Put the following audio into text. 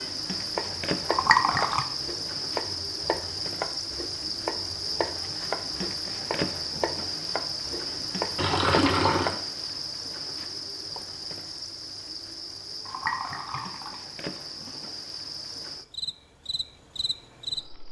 (no speech)